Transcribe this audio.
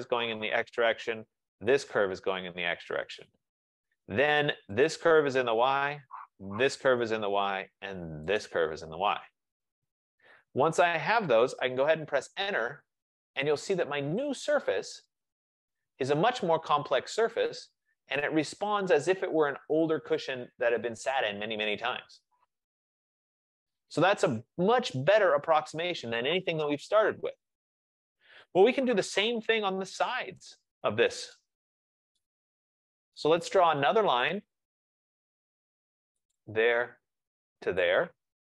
going in the x direction. This curve is going in the x direction. Then this curve is in the y, this curve is in the y, and this curve is in the y. Once I have those, I can go ahead and press enter, and you'll see that my new surface is a much more complex surface, and it responds as if it were an older cushion that had been sat in many, many times. So that's a much better approximation than anything that we've started with. Well, we can do the same thing on the sides of this. So let's draw another line there to there.